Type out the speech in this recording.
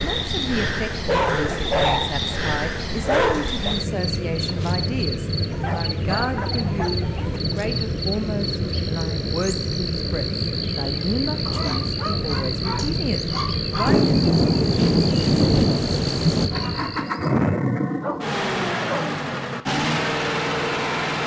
Most of the effect of lucid being satisfied is owing to the association of ideas, and I regard for you the greatest almost than I have words to express. I do not choose to be always repeating it. Right?